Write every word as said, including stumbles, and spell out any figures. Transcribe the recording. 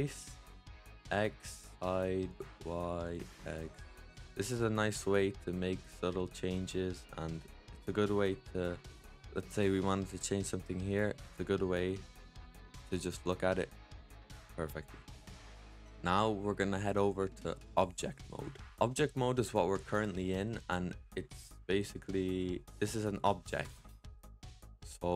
X, side, Y, X. This is a nice way to make subtle changes, and it's a good way to, let's say we wanted to change something here, it's a good way to just look at it perfectly. Now we're gonna head over to object mode. Object mode is what we're currently in, and it's basically, this is an object. So